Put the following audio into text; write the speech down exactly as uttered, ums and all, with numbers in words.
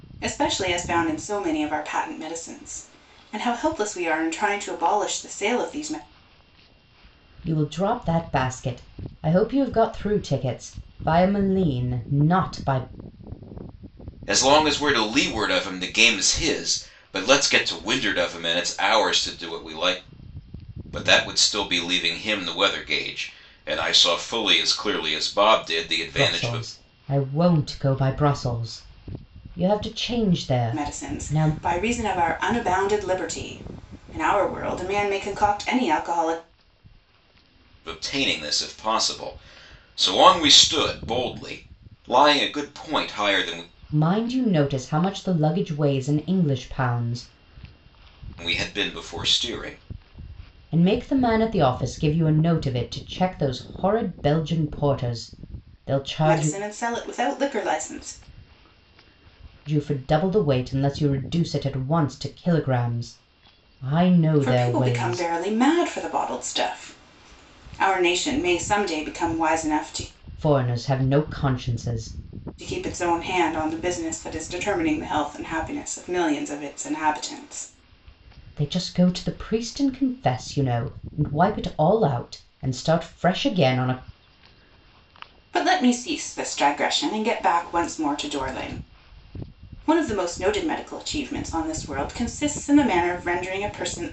especially as found in so many of our patent medicines, and how helpless we are in trying to abolish the sale of these medicines. You will drop that basket. I hope you have got through tickets. By Malene, not by... As long as we're to leeward of him, the game is his, but let's get to windward of him and it's ours to do what we like. But that would still be leaving him the weather gauge, and I saw fully as clearly as Bob did the advantage Brussels. of... I won't go by Brussels. You have to change there. Medicines, now, by reason of our unabounded liberty. In our world, a man may concoct any alcoholic... obtaining this if possible. So on we stood, boldly, lying a good point higher than we... Mind you notice how much the luggage weighs in English pounds. We had been before steering. And make the man at the office give you a note of it to check those horrid Belgian porters. They'll charge medicine you... and sell it without liquor license. You for double the weight unless you reduce it at once to kilograms. I know for their people ways. Become verily mad for the bottled stuff. Our nation may someday become wise enough to... Foreigners have no consciences. To keep its own hand on the business that is determining the health and happiness of millions of its inhabitants. They just go to the priest and confess, you know, and wipe it all out, and start fresh again on a... But let me cease this digression and get back once more to Dorling. One of the most noted medical achievements on this world consists in the manner of rendering a person